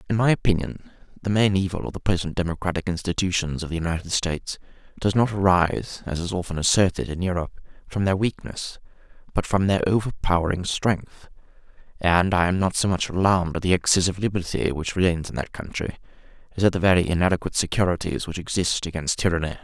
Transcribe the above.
In my opinion, the main evil of the present democratic institutions of the United States does not arise, as is often asserted in Europe, from their weakness, but from their overpowering strength. And I am not so much alarmed at the excessive liberty which reigns in that country, as at the very inadequate securities which exist against tyranny.